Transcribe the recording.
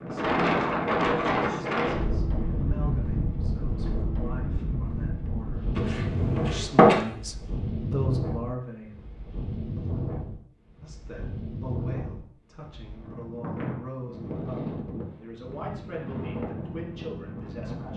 Those larvae. That's the whale touching along the rows of the pup. There is a widespread belief that twin children possess